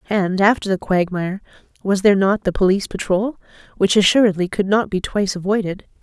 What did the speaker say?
And after the quagmire, was there not the police patrol, which assuredly could not be twice avoided,